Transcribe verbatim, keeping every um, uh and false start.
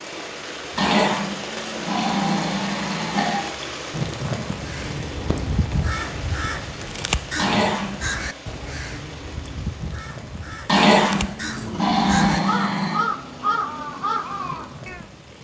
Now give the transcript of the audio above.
(no speech)